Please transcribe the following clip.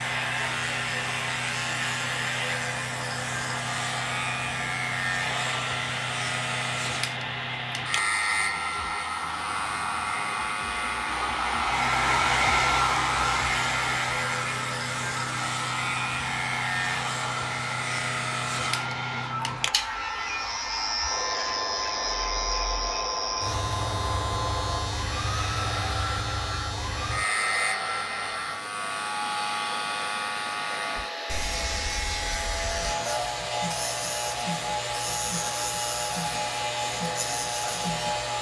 (no speech)